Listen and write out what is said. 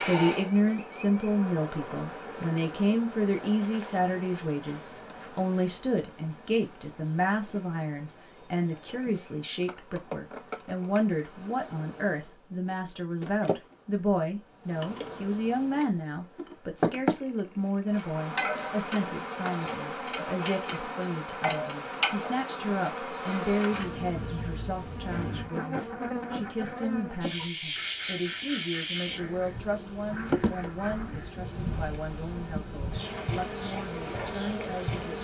for the ignorant, simple mill people, when they came for their easy Saturday's wages, only stood and gaped at the mass of iron and the curiously shaped brickwork, and wondered what on earth the master was about. The boy, no, he was a young man now, but scarcely looked more than a boy, assented silently, as if afraid to utter them. He snatched her up and buried his head in her soft childish bosom. She kissed him and patted his head. It is easier to make the world trust one when one is trusted by one's own household. Luxembourg was turned out of its